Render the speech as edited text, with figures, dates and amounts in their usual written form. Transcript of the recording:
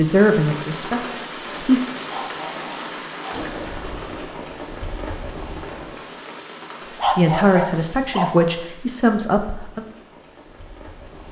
deserve in that respect. The entire satisfaction of which he sums up